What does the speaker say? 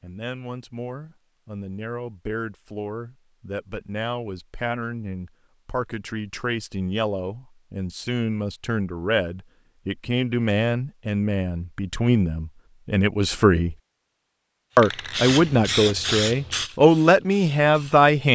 And then once more, on the narrow, bared floor that but now was patterned in parquetry traced in yellow, and soon must turn to red, it came to man and man between them, and it was free. I would not go astray. Oh, let me have thy hand.